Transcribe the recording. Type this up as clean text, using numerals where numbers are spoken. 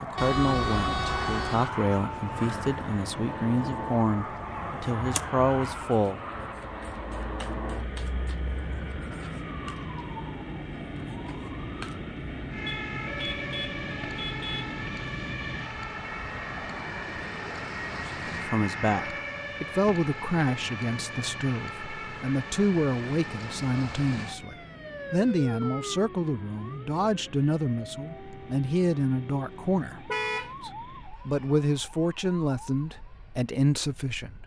The cardinal went to the top rail and feasted on the sweet grains of corn until his craw was full. From his back. It fell with a crash against the stove, and the two were awakened simultaneously. Then the animal circled the room, dodged another missile, and hid in a dark corner. But with his fortune lessened and insufficient,